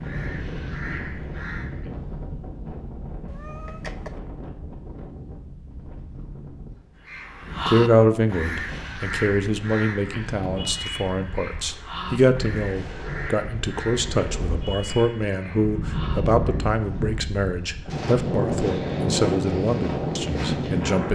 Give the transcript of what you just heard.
Cleared out of England and carried his money-making talents to foreign parts. He got into close touch with a Barthorpe man who, about the time of Brake's marriage, left Barthorpe and settled in London and jumped